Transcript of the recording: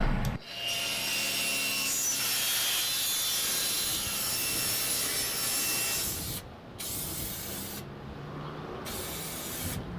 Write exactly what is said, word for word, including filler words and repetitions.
(no speech)